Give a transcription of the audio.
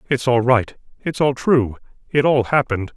It's all right. It's all true. It all happened.